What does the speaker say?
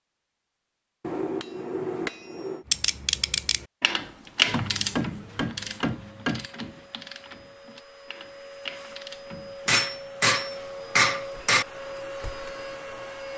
(no speech)